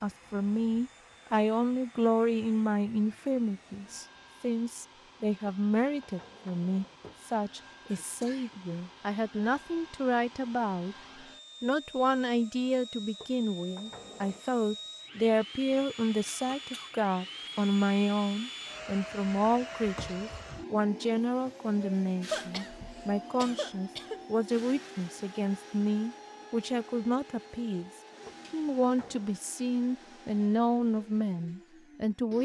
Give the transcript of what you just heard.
As for me, I only glory in my infirmities, since they have merited for me such a Savior. I had nothing to write about, not one idea to begin with. I thought they appear on the sight of God on my own, and from all creatures, one general condemnation. My conscience was a witness against me, which I could not appease. I didn't want to be seen and known of men, and to